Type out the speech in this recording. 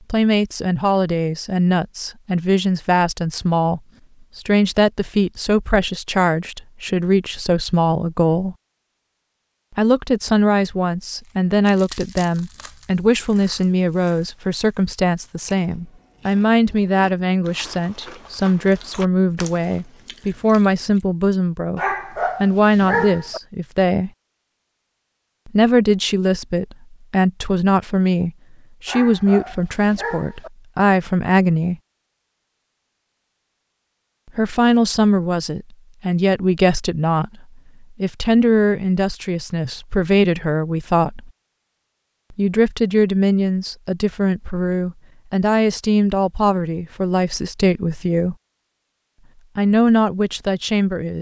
playmates and holidays and nuts and visions vast and small. Strange that the feet so precious charged should reach so small a goal. I looked at sunrise once, and then I looked at them, and wishfulness in me arose for circumstance the same. I mind me that of anguish sent, some drifts were moved away, before my simple bosom broke, and why not this, if they? Never did she lisp it, and 'twas not for me. She was mute from transport, I from agony. Her final summer was it, and yet we guessed it not. If tenderer industriousness pervaded her, we thought. You drifted your dominions, a different Peru, and I esteemed all poverty for life's estate with you. I know not which thy chamber is.